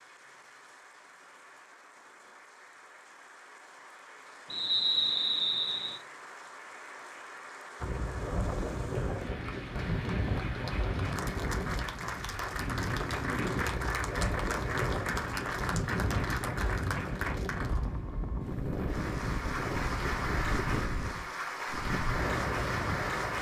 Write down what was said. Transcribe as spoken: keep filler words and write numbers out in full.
(no speech)